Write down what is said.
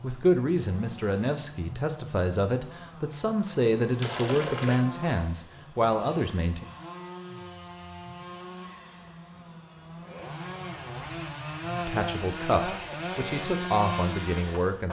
With good reason Mr. Anevsky testifies of it that some say that it is the work of man's hands, while others maintain detachable cuffs, which he took off on beginning work and